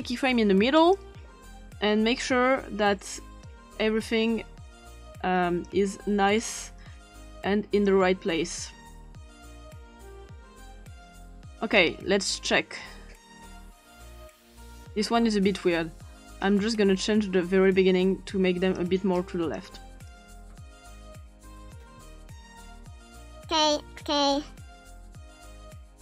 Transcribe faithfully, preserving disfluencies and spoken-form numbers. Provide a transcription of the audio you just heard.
keyframe in the middle and make sure that everything um, is nice and in the right place. Okay, let's check. This one is a bit weird. I'm just gonna change the very beginning to make them a bit more to the left. Okay, okay.